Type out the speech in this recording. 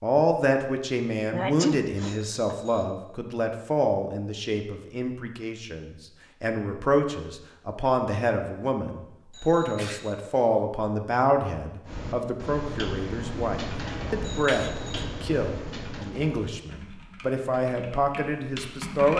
All that which a man wounded in his self-love could let fall in the shape of imprecations and reproaches upon the head of a woman, Porthos let fall upon the bowed head of the procurator's wife. It bred to kill an Englishman, but if I had pocketed his pistolet,